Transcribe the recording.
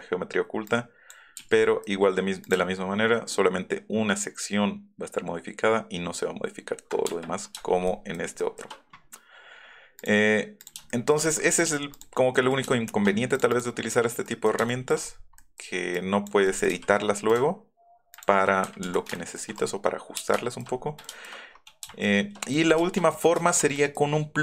geometría oculta, pero igual de la misma manera, solamente una sección va a estar modificada y no se va a modificar todo lo demás como en este otro. Entonces ese es como que el único inconveniente tal vez de utilizar este tipo de herramientas, que no puedes editarlas luego para lo que necesitas o para ajustarlas un poco. Y la última forma sería con un plugin.